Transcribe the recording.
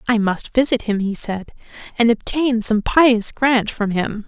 I must visit him, he said, and obtain some pious grant from him.